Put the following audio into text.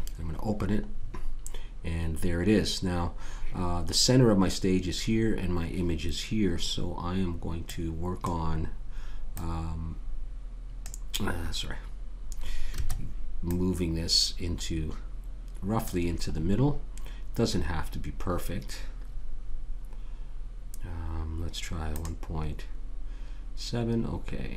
I'm going to open it, and there it is. Now the center of my stage is here and my image is here, so I am going to work on moving this into roughly into the middle. Doesn't have to be perfect. Let's try 1.7. okay,